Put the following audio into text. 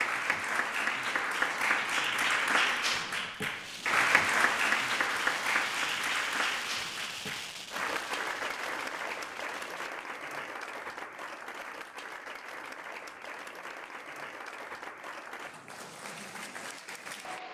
(no speech)